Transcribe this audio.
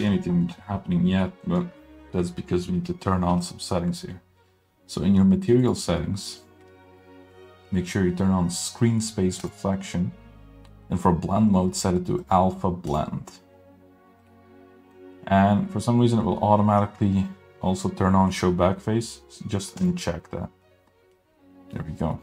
anything happening yet, but that's because we need to turn on some settings here. So in your material settings, make sure you turn on screen space reflection, and for blend mode, set it to alpha blend. And for some reason, it will automatically also turn on show backface. So just uncheck that. There we go.